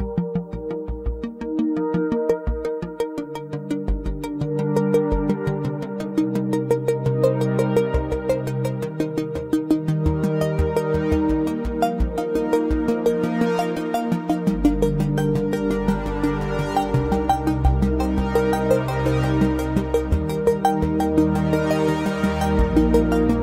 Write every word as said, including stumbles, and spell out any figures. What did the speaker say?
(no speech)